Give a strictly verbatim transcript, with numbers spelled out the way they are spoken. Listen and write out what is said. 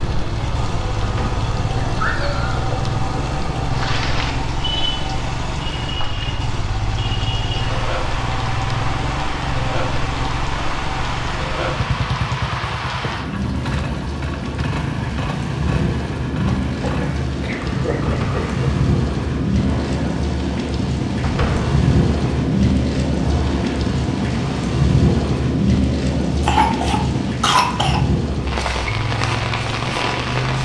(no speech)